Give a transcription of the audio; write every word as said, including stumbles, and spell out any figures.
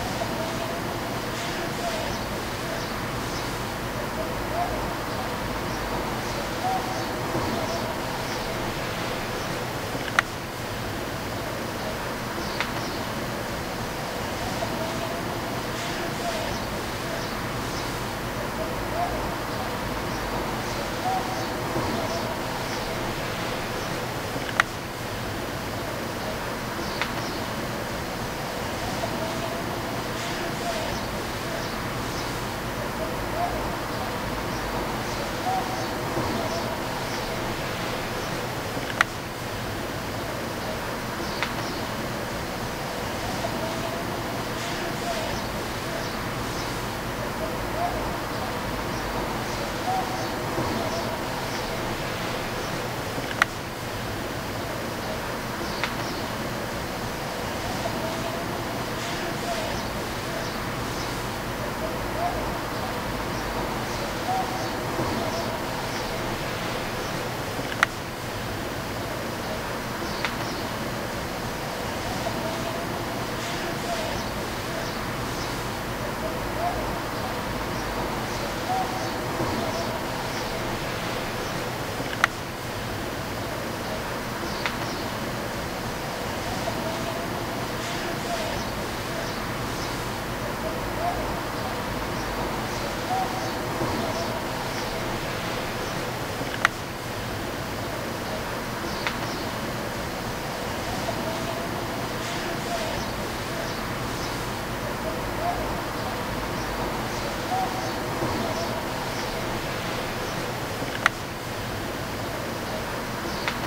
(no speech)